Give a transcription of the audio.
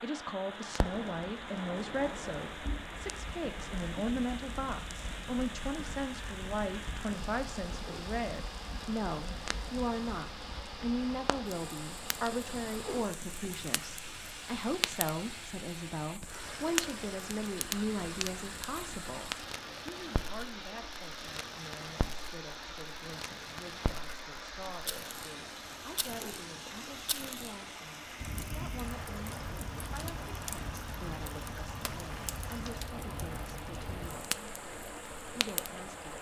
It is called the Snow White and Rose Red soap. 6 pigs in an ornamental box. Only 20 cents for the white, 25 cents for the red. No, you are not. And you never will be, arbitrary or capricious. I hope so, said Isabel. One should get as many new ideas as possible. You can argue that point, stood up for the glimpse of the woodbox that strawberries. I'd rather be an apple tree in blossom. Not one that brings I like this one. Lana looked us and his petty face between us. You don't ask that